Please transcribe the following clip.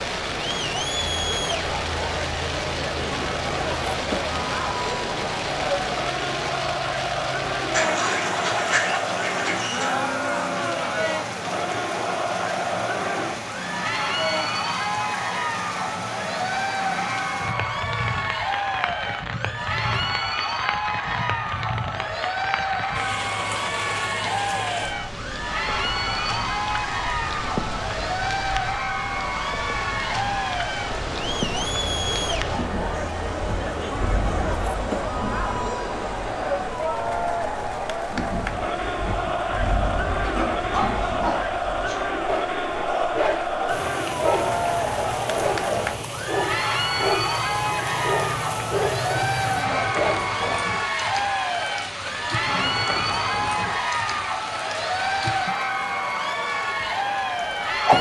(no speech)